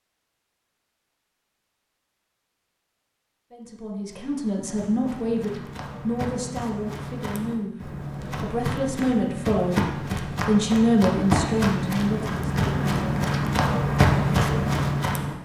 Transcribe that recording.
Bent upon his countenance had not wavered, nor the stalwart figure moved. A breathless moment followed, then she murmured in strained melodies.